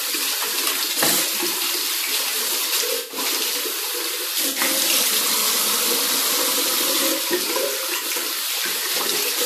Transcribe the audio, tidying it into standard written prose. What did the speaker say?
(no speech)